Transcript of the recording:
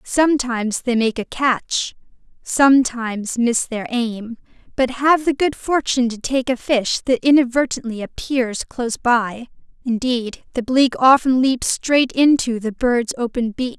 Sometimes they make a catch, sometimes miss their aim, but have the good fortune to take a fish that inadvertently appears close by. Indeed, the bleak often leaps straight into the bird's open beak.